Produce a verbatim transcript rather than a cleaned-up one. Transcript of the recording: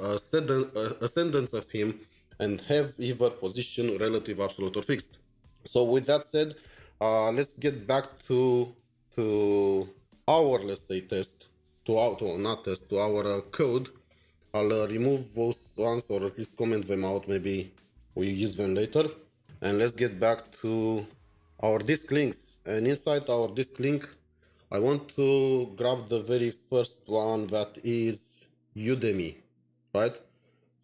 ascendance of him and have either position, relative, absolute, or fixed. So with that said, uh, let's get back to to our, let's say, test, to our, to, not test, to our uh, code. I'll uh, remove those ones, or at least comment them out, maybe we use them later. And let's get back to our disk links. And inside our disk link, I want to grab the very first one, that is Udemy, right?